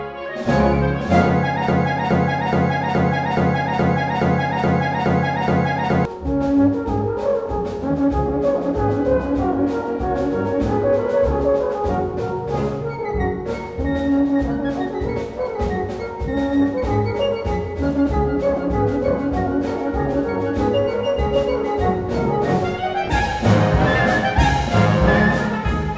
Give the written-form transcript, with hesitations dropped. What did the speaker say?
(no speech)